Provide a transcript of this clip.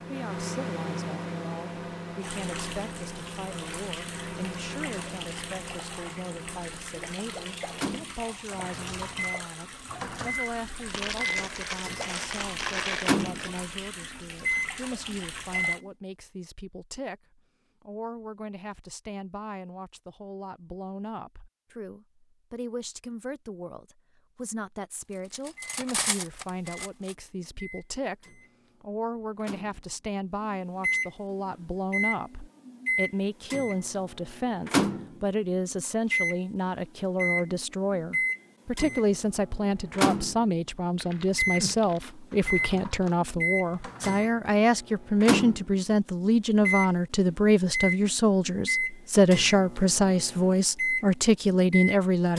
We aren't civilized after all. You can't expect us to fight a war, and you surely can't expect us to ignore the fight of sick neighbors. Don't bulge your eyes and look moronic. As a last resort, I'll drop the bombs myself, whether they let the nice orders do it. We must either find out what makes these people tick, or we're going to have to stand by and watch the whole lot blown up. True, but he wished to convert the world. Was not that spiritual? We must either find out what makes these people tick, or we're going to have to stand by and watch the whole lot blown up. It may kill in self-defense, but it is essentially not a killer or destroyer. Particularly since I plan to drop some H-bombs on Dis myself, if we can't turn off the war. Sire, I ask your permission to present the Legion of Honor to the bravest of your soldiers, said a sharp, precise voice, articulating every letter.